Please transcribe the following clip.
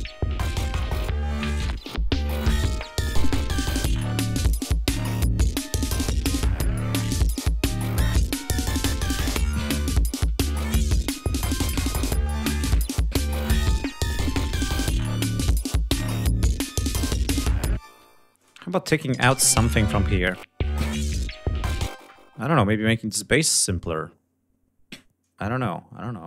How about taking out something from here? I don't know, maybe making this base simpler. I don't know.